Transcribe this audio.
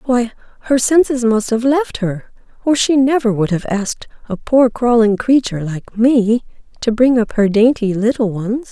Why, her senses must have left her, or she never would have asked a poor crawling creature like me to bring up her dainty little ones.